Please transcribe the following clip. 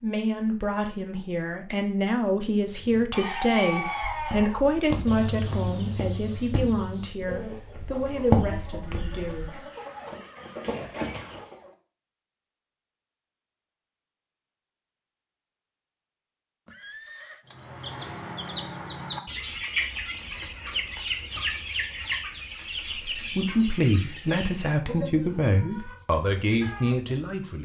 Man brought him here, and now he is here to stay, and quite as much at home as if he belonged here, the way the rest of you do. Would you please let us out into the road? Father gave me a delightfully